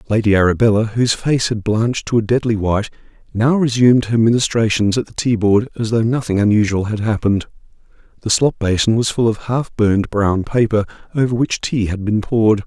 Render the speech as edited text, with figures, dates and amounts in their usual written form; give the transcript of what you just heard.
Lady Arabella, whose face had blanched to a deadly white, now resumed her ministrations at the tea-board as though nothing unusual had happened. The slop basin was full of half-burned brown paper over which tea had been poured.